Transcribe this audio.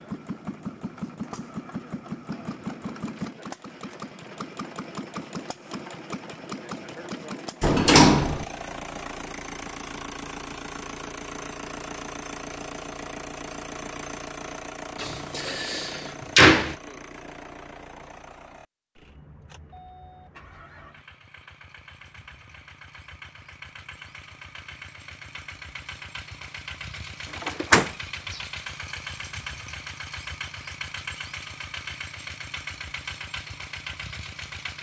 (no speech)